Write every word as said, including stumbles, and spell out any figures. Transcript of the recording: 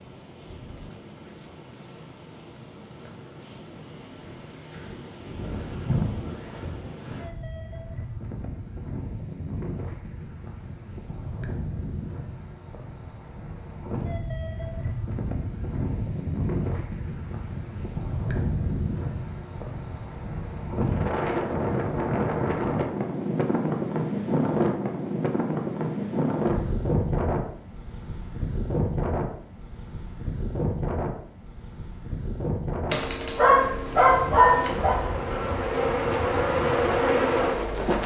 (no speech)